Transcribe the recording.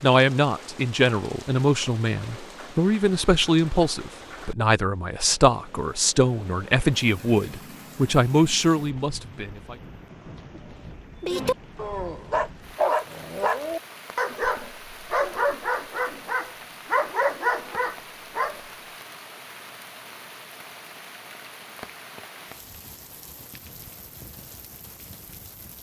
Now I am not, in general, an emotional man, nor even especially impulsive, but neither am I a stock or a stone or an effigy of wood, which I most surely must have been if I...